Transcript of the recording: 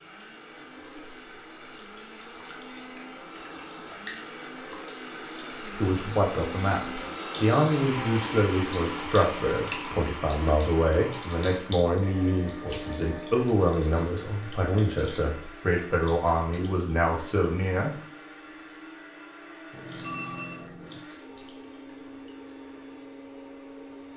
It was wiped off the map. The army would slowly towards Strasbourg, 45 miles away, and the next morning the Union forces in overwhelming numbers occupied Winchester. The Great Federal Army was now so near.